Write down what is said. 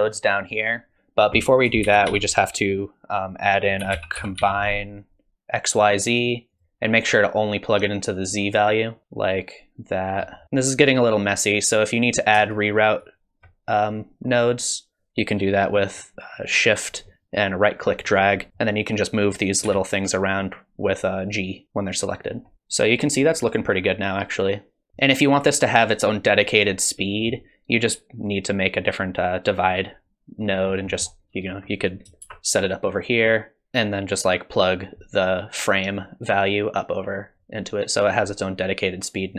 loads down here. But before we do that, we just have to add in a combine XYZ and make sure to only plug it into the Z value like that. And this is getting a little messy, so if you need to add reroute nodes, you can do that with Shift and right-click drag, and then you can just move these little things around with G when they're selected. So you can see that's looking pretty good now, actually. And if you want this to have its own dedicated speed, you just need to make a different divide node and just, you could set it up over here and then just like plug the frame value up over into it so it has its own dedicated speed